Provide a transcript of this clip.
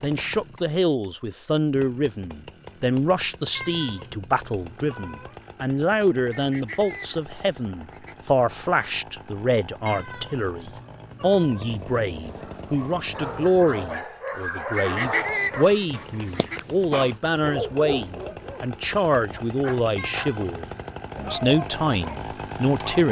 then shook the hills with thunder riven, then rushed the steed to battle driven, and louder than the bolts of heaven far flashed the red artillery. On, ye brave, who rush to glory or the grave, wave, Munich, all thy banners wave, and charge with all thy chivalry. There's no time nor tyranny